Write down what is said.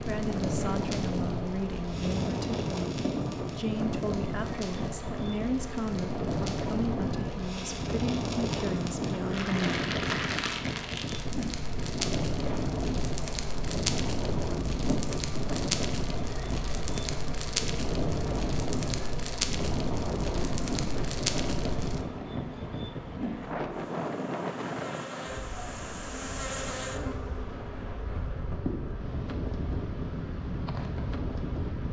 Brandon was sauntering along, reading when we were too late. Jane told me afterwards that Mary's comment upon coming unto him was pretty and curious beyond belief.